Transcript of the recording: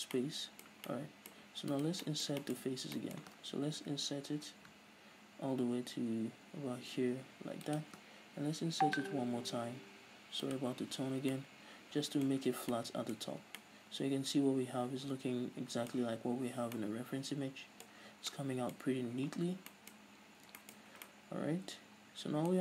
space. Alright, so now let's insert the faces again. So let's insert it all the way to about here like that, and let's insert it one more time. Sorry about the tone again, just to make it flat at the top. So you can see what we have is looking exactly like what we have in the reference image. It's coming out pretty neatly. Alright, so now we